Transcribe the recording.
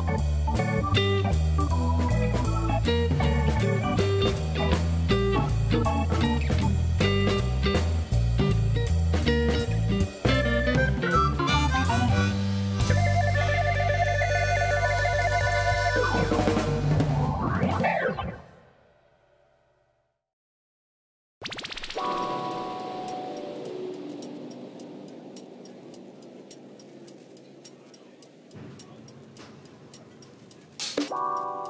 (no speech)